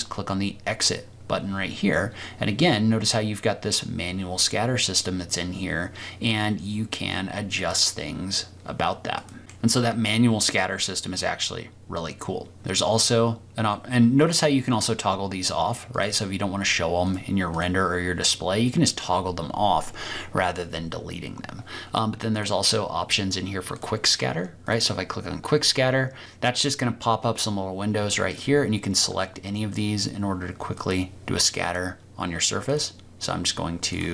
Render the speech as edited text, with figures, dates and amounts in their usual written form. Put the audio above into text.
click on the exit button right here. And again, notice how you've got this manual scatter system that's in here, and you can adjust things about that. And so that manual scatter system is actually really cool. There's also and notice how you can also toggle these off, right? So if you don't want to show them in your render or your display, you can just toggle them off rather than deleting them. But then there's also options in here for quick scatter, right? So if I click on quick scatter, that's just going to pop up some little windows right here, and you can select any of these in order to quickly do a scatter on your surface. So I'm just going to